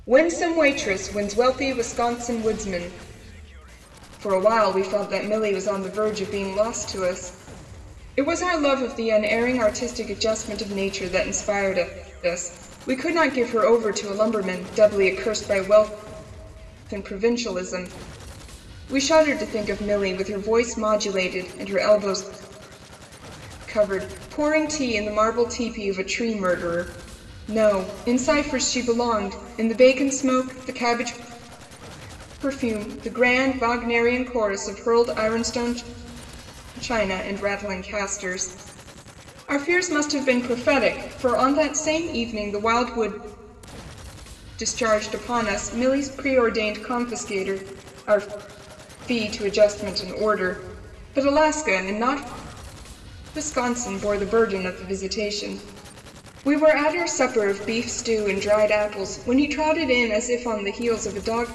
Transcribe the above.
Winsome waitress wins wealthy Wisconsin woodsman. For a while we felt that Millie was on the verge of being lost to us. It was our love of the unerring artistic adjustment of nature that inspired us. We could not give her over to a lumberman, doubly accursed by wealth and provincialism. We shuddered to think of Millie with her voice modulated and her elbows covered, pouring tea in the marble teepee of a tree murderer. No, in Cypher's she belonged, in the bacon smoke, the cabbage perfume, the grand Wagnerian chorus of hurled ironstone china and rattling casters. Our fears must have been prophetic, for on that same evening the wildwood discharged upon us Millie's preordained confiscator, our fee to adjustment and order. But Alaska, and not Wisconsin, bore the burden of the visitation. We were at our supper of beef stew and dried apples when he trotted in as if on the heels of a dog